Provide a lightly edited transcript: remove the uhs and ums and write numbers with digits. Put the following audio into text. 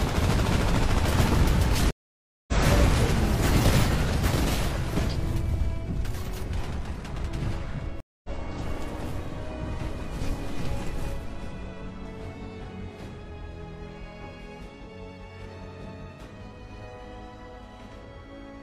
(no speech)